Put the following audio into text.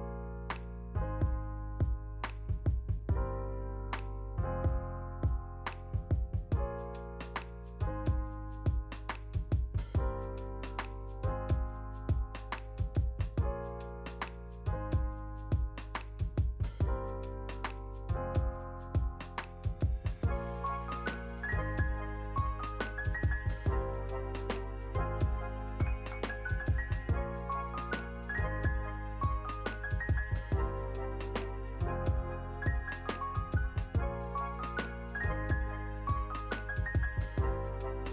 (no speech)